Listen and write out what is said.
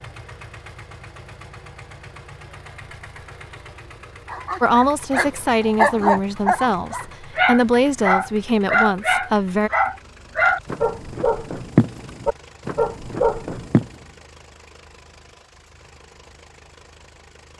Were almost as exciting as the rumors themselves, and the Blaisdells became at once a very...